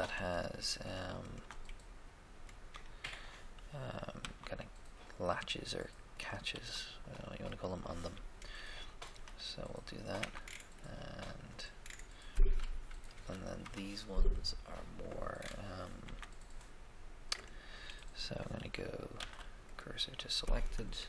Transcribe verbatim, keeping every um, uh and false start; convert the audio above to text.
that has um, um, kind of latches or catches, I don't know what you want to call them, on them. So we'll do that, and and then these ones are more. Um, so I'm going to go cursor to selected.